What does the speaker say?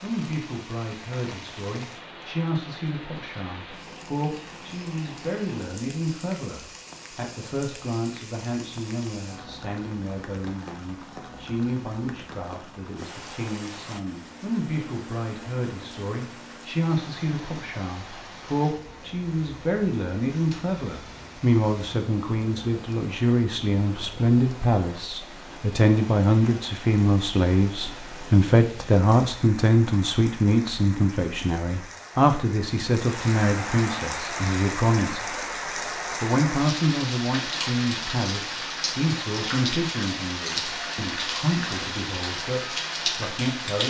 When the beautiful bride heard the story, she asked to see the potsherd, for she was very learned and clever. At the first glance of the handsome young lad standing there going round, she knew by witchcraft that it was the king's son. When the beautiful bride heard his story, she asked to see the potsherd, for she was very learned and clever. Meanwhile, the 7 queens lived luxuriously in a splendid palace, attended by hundreds of female slaves, and fed to their heart's content on sweetmeats and confectionery. After this he set off to marry the princess, as he had promised. But when passing over the White Queen's palace, he saw some pigeons on the roof. It was frightful to behold, but plucking up courage,